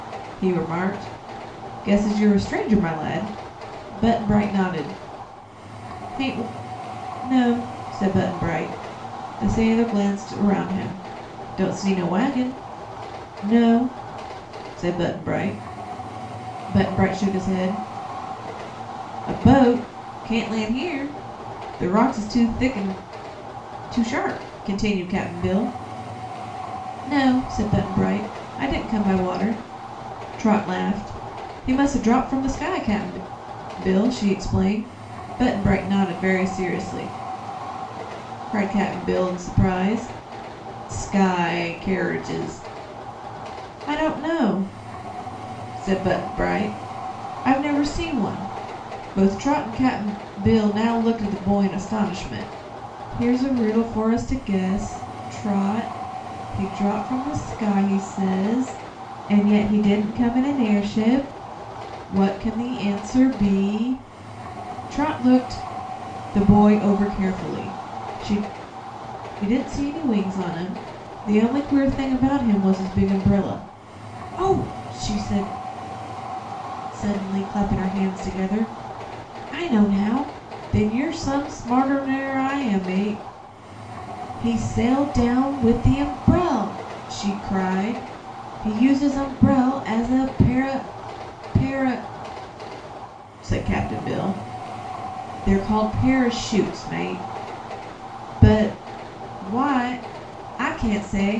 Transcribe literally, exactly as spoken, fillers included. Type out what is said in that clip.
he remarked. "Guesses you're a stranger, my lad." Button-Bright nodded. "Ain't... no," said Button-Bright. The sailor glanced around him. "Don't see no wagon." "No," said Button-Bright. Button-Bright shook his head. "A boat? Can't land here. The rocks is too thick and too sharp," continued Captain Bill. "No," said Button-Bright. "I didn't come by water." Trot laughed. "He must have dropped from the sky, Captain Bill," she explained. Button-Bright nodded very seriously. Cried Captain Bill in surprise. "Sky carriages." "I don't know," said Button-Bright. "I've never seen one." Both Trot and Captain Bill now looked at the boy in astonishment. "Here's a riddle for us to guess, Trot. He dropped from the sky, he says, and yet he didn't come in an airship. What can the answer be?" Trot looked the boy over carefully. She, she didn't see any wings on him. The only queer thing about him was his big umbrella. "Oh!" she said, suddenly clapping her hands together. "I know now. Then you're some smarter than I am, mate. He sailed down with the umbrella," she cried. "He used his umbrella as a para... para... said Captain Bill. "They're called parachutes, mate. But why, I can't say.